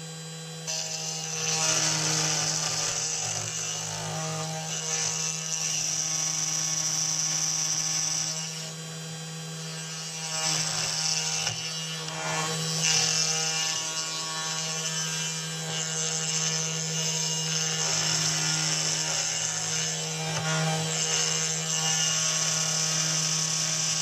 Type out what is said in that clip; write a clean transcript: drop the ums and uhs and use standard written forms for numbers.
(no speech)